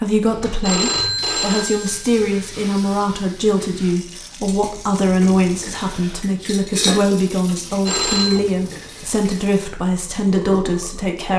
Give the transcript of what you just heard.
Have you got the plague, or has your mysterious inamorata jilted you, or what other annoyance has happened to make you look as woebegone as old King Leo, sent adrift by his tender daughters to take care